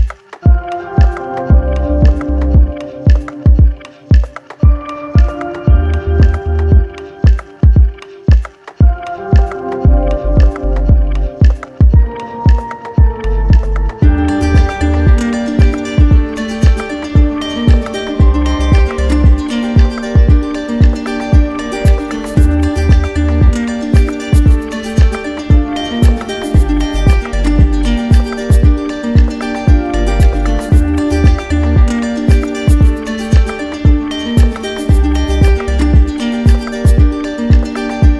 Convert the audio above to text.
(no speech)